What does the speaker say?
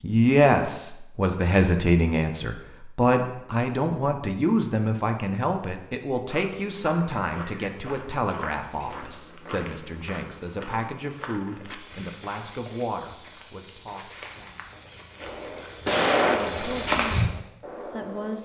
"Yes," was the hesitating answer, "but I don't want to use them if I can help it." "It will take you some time to get to a telegraph office," said Mr. Jenks, as a package of food and a flask of water was tossed down.